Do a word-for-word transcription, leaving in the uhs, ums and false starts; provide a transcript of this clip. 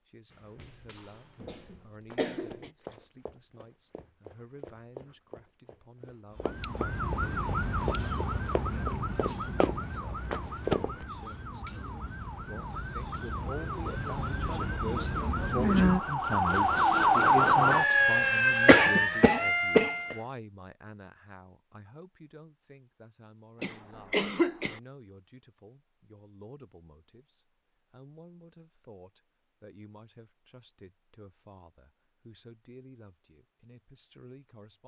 She has owned her love, her uneasy days and sleepless nights, and her revenge grafted upon her love by the hatred of her enemies. She herself has every circumstance brought effect with all the advantage of personal fortune and family. It is not by any means worthy of you. Why, my Anna Howe, I hope you don't think that I'm already in love. I know your dutiful, your laudable motives, and one would have thought that you might have trusted to a father who so dearly loved you. In epistolary correspondence